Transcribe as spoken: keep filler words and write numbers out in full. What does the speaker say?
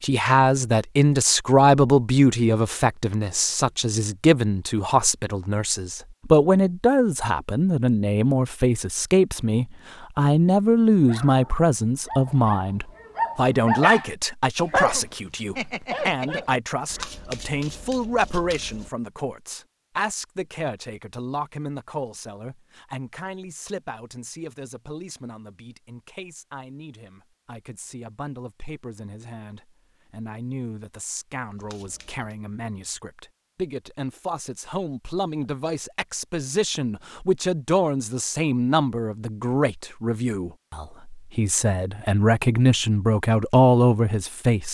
She has that indescribable beauty of effectiveness such as is given to hospital nurses. But when it does happen that a name or face escapes me, I never lose my presence of mind. If I don't like it, I shall prosecute you, and, I trust, obtain full reparation from the courts. Ask the caretaker to lock him in the coal cellar, and kindly slip out and see if there's a policeman on the beat in case I need him. I could see a bundle of papers in his hand, and I knew that the scoundrel was carrying a manuscript. Bigot and Fawcett's home plumbing device exposition, which adorns the same number of the Great Review. Well, he said, and recognition broke out all over his face.